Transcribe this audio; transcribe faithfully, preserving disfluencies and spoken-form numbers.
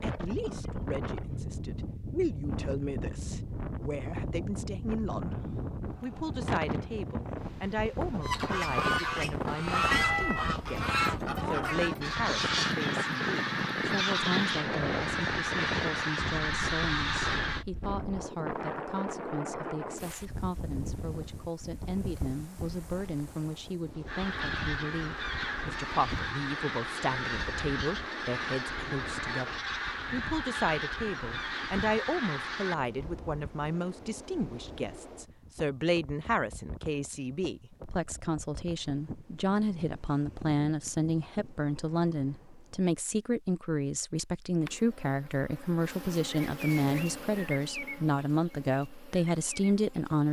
At least, Reggie insisted. Will you tell me this? Where have they been staying in London? We pulled aside a table, and I almost collided with one of my most distinguished guests, Sir Blaydon Harris of A C B. Several times that day, as he perceived Coulson's jealous sulliness, he thought in his heart that the consequence of the excessive confidence for which Coulson envied him was a burden from which he would be thankful to be relieved. Mister Potter and Eve were both standing at the table, their heads close together. We pulled aside a table, and I almost collided with one of my most distinguished guests, Sir Blaydon Harrison, K C B. Perplexed consultation, John had hit upon the plan of sending Hepburn to London to make secret inquiries respecting the true character and commercial position of the man whose creditors, not a month ago, they had esteemed it an honor